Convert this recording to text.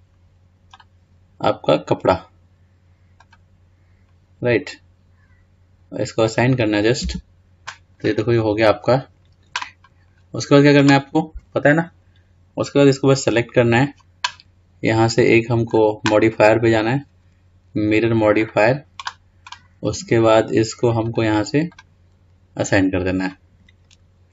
आपका कपड़ा, राइट। इसको असाइन करना है जस्ट, तो ये देखो ये हो गया आपका। उसके बाद क्या करना है आपको पता है ना। उसके बाद इसको बस सेलेक्ट करना है, यहाँ से एक हमको मॉडिफायर पे जाना है, मिरर मॉडिफायर। उसके बाद इसको हमको यहाँ से असाइन कर देना है।